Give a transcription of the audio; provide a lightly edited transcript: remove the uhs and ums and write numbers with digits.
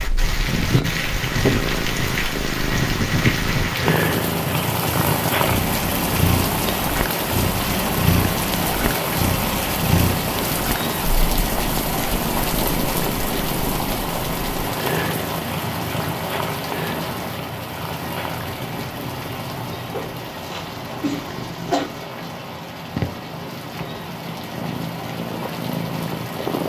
(no speech)